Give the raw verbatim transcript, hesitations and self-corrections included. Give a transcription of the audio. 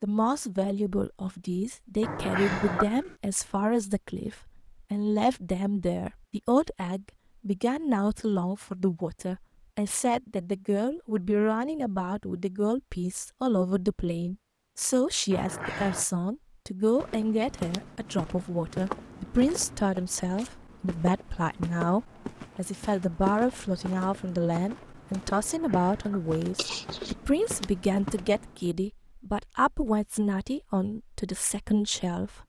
The most valuable of these they carried with them as far as the cliff and left them there. The old hag began now to long for the water and said that the girl would be running about with the gold piece all over the plain. So she asked her son to go and get her a drop of water. The prince thought himself in a bad plight now, as he felt the barrel floating out from the land and tossing about on the waves. The prince began to get giddy, but up went Snati on to the second shelf.